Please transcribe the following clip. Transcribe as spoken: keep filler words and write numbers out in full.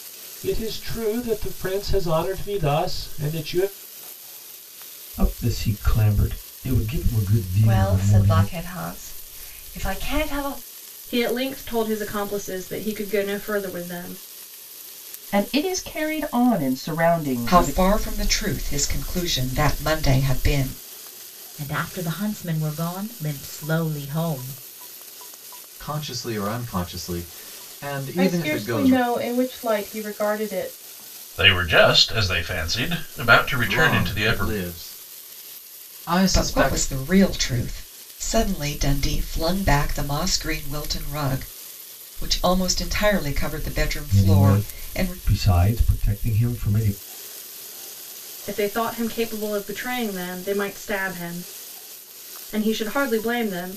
It is true that the prince has honored me thus, and that you have... Up this he clambered. It would give him a good view. Well, said Blockhead Hans, if I can't have a... He at length told his accomplices that he could go no further with them. And it is carried on in surroundings. How far from the truth his conclusion that Monday had been. And after the huntsmen were gone, limped slowly home. Consciously or unconsciously, and even I if it goes... I scarcely know in which light he regarded it. They were just, as they fancied, about to return into the upper... lives. I suspect... But what was the real truth? Suddenly Dundee flung back the moss-green Wilton rug, which almost entirely covered the bedroom floor, and besides protecting him from any... If they thought him capable of betraying them, they might stab him, and he should hardly blame them,